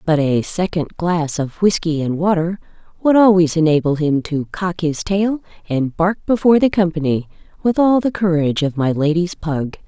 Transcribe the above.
but a second glass of whiskey and water would always enable him to cock his tail and bark before the company with all the courage of my lady's pug.